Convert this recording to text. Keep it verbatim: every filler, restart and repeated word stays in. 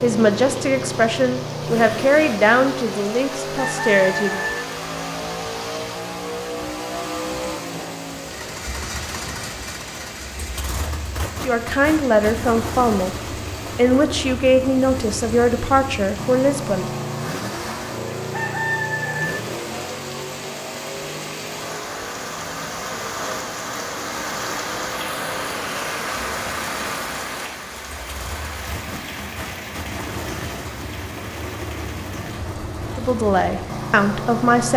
His majestic expression would have carried down to the next posterity. Your kind letter from Falmouth, in which you gave me notice of your departure for Lisbon. Delay. Count of my